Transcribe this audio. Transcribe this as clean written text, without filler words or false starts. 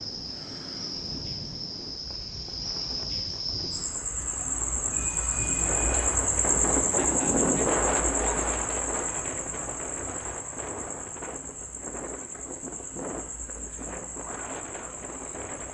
(no speech)